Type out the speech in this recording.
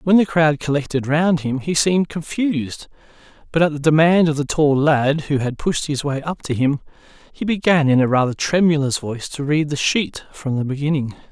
When the crowd collected round him, he seemed confused, but at the demand of the tall lad who had pushed his way up to him, he began in a rather tremulous voice to read the sheet from the beginning.